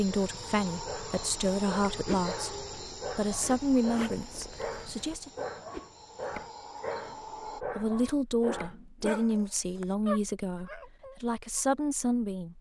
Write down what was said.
daughter Fanny that stirred her heart at last, but a sudden remembrance suggested of a little daughter dead in infancy long years ago, that like a sudden sunbeam